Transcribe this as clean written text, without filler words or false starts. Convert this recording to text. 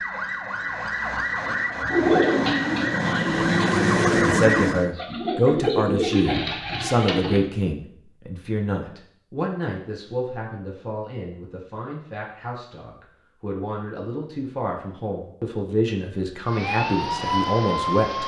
Said to her, "Go to Ardashir, son of the great king, and fear not." One night this wolf happened to fall in with a fine fat house dog who had wandered a little too far from home. A beautiful vision of his coming happiness that he almost wept.